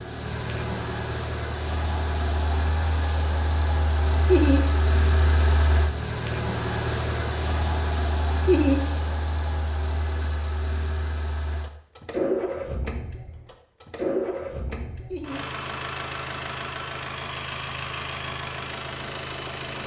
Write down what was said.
(no speech)